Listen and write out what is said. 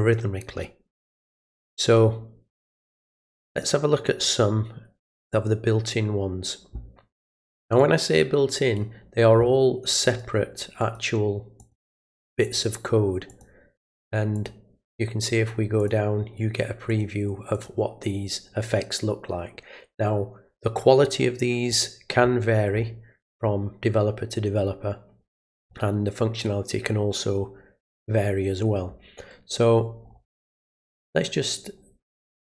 rhythmically. So let's have a look at some of the built-in ones. And when I say built-in, they are all separate actual bits of code. And you can see if we go down, you get a preview of what these effects look like. Now, the quality of these can vary from developer to developer, and the functionality can also vary as well. So let's just